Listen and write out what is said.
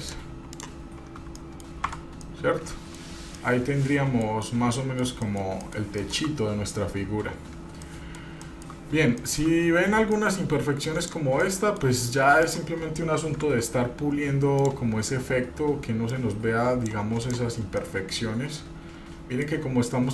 ¿cierto? Ahí tendríamos más o menos como el techito de nuestra figura. Bien, si ven algunas imperfecciones como esta, pues ya es simplemente un asunto de estar puliendo como ese efecto, que no se nos vea, digamos, esas imperfecciones. Miren que como estamos